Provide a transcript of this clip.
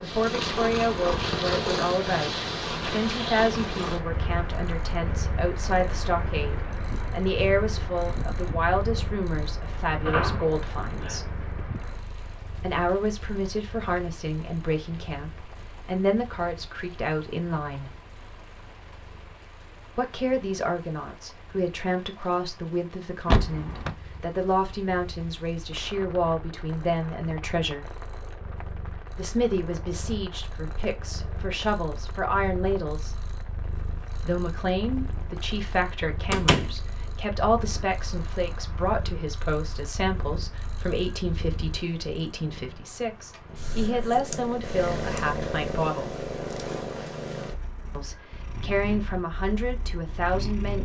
Before Victoria awoke, what it was all about. 20,000 people were camped under tents outside the stockade, and the air was full of the wildest rumors of fabulous gold finds. An hour was permitted for harnessing and breaking camp, and then the carts creaked out in line. What cared these Argonauts, who had tramped across the width of the continent, that the lofty mountains raised a sheer wall between them and their treasure? The smithy was besieged for picks, for shovels, for iron ladles. Though Maclean, the chief factor at Kamloops, kept all the specks and flakes brought to his post as samples from 1852 to 1856, he had less than would fill a half-pint bottle. Carrying from 100 to 1,000 men